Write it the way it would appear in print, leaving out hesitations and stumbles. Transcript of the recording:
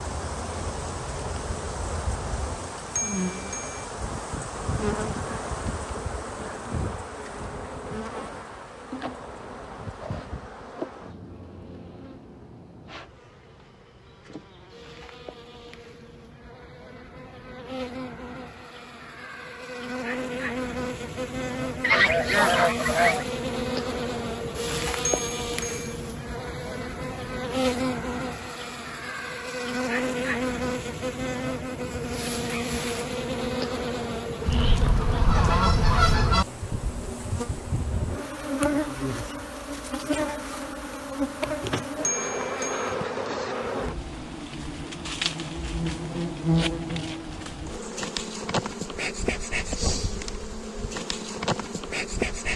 (no speech)